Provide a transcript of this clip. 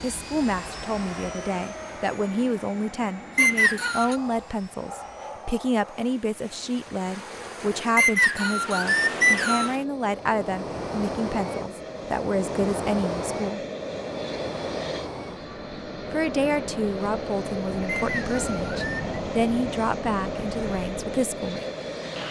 His schoolmaster told me the other day that when he was only 10, he made his own lead pencils, picking up any bits of sheet lead which happened to come his way, and hammering the lead out of them and making pencils that were as good as any in the school. For a day or two, Rob Fulton was an important personage. Then he dropped back into the ranks with his schoolmates.